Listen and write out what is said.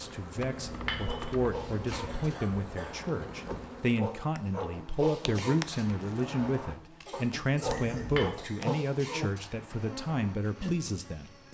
to vex or thwart or disappoint them with their church, they incontinently pull up their roots and their religion with it, and transplant both to any other church that for the time better pleases them.